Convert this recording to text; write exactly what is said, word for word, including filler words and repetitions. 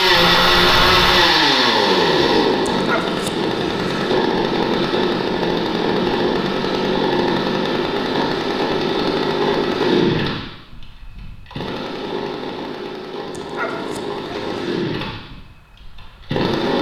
(no speech)